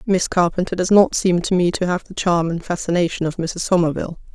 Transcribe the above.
Miss Carpenter does not seem to me to have the charm and fascination of Mrs. Somerville.